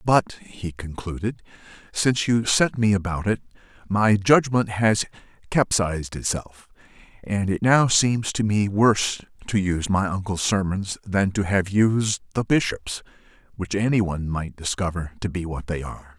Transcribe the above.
But, he concluded, since you sent me about it, my judgment has capsized itself, and it now seems to me worse to use my uncle's sermons than to have used the bishop's, which anyone might discover to be what they are.